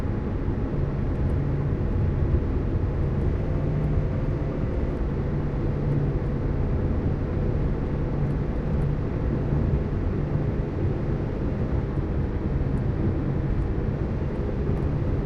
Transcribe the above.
(no speech)